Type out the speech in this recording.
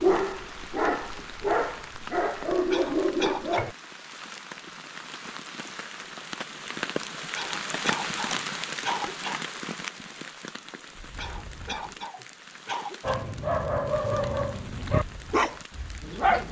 (no speech)